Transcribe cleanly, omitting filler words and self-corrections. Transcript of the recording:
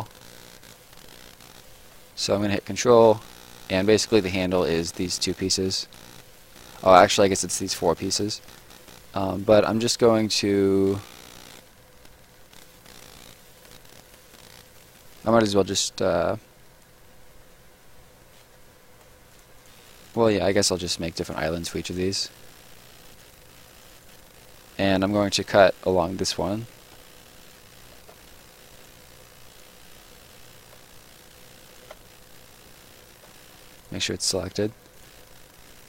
So I'm going to hit Control, and basically the handle is these 2 pieces. Oh, actually I guess it's these 4 pieces. But I'm just going to... I might as well just... well, yeah, I guess I'll just make different islands for each of these. And I'm going to cut along this one. Make sure it's selected.